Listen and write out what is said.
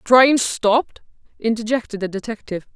Train stopped? Interjected the detective.